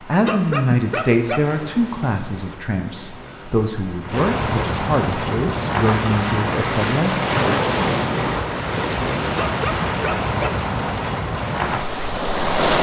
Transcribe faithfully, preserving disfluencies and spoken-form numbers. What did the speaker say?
As in the United States, there are two classes of tramps. Those who would work, such as harvesters, road makers, et cetera.